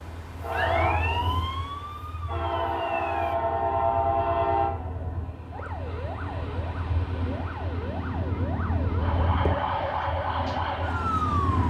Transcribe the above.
(no speech)